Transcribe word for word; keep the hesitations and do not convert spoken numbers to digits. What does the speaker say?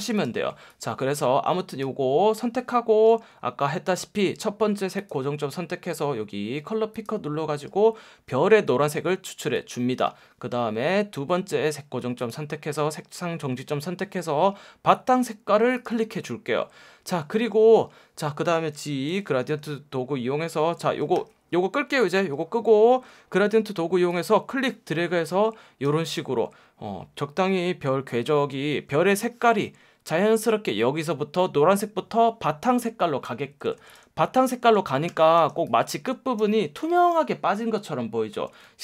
하시면 돼요. 자, 그래서 아무튼 요거 선택하고 아까 했다시피 첫 번째 색 고정점 선택해서 여기 컬러 피커 눌러가지고 별의 노란색을 추출해 줍니다. 그 다음에 두 번째 색 고정점 선택해서 색상 정지점 선택해서 바탕 색깔을 클릭해 줄게요. 자, 그리고 자, 그 다음에 G 그라디언트 도구 이용해서 자, 요거 요거 끌게요. 이제 요거 끄고 그라디언트 도구 이용해서 클릭 드래그해서 요런 식으로 어, 적당히 별 궤적이 별의 색깔이 자연스럽게 여기서부터 노란색부터 바탕 색깔로 가게끔 바탕 색깔로 가니까 꼭 마치 끝부분이 투명하게 빠진 것처럼 보이죠.